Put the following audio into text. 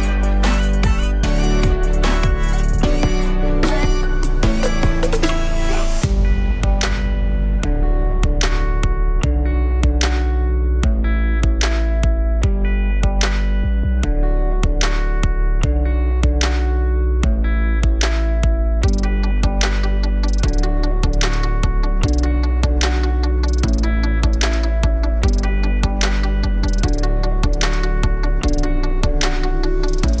(no speech)